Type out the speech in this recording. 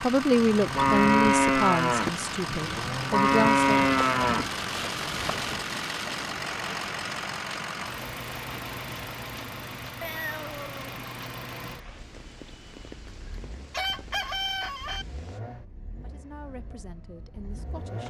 Probably we looked only surprised and stupid, but we glanced at it. What is now represented in the Scottish